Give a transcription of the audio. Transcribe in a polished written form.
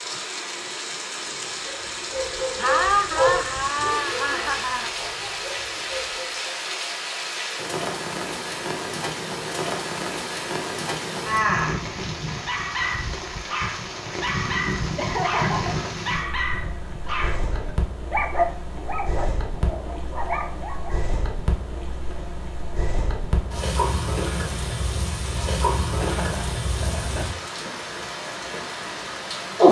(no speech)